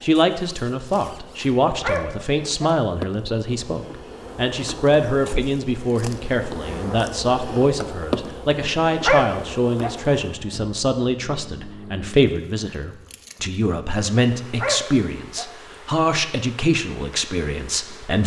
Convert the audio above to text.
She liked his turn of thought. She watched him with a faint smile on her lips as he spoke, and she spread her opinions before him carefully in that soft voice of hers, like a shy child showing its treasures to some suddenly trusted and favored visitor. To Europe has meant experience, harsh educational experience, and